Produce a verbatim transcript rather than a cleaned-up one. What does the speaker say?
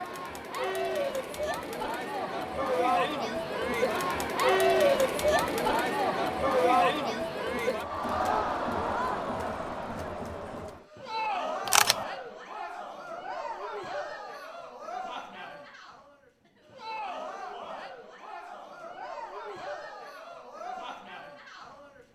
(no speech)